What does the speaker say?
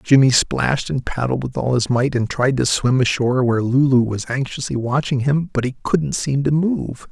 Jimmy splashed and paddled with all his might and tried to swim ashore where Lulu was anxiously watching him, but he couldn't seem to move.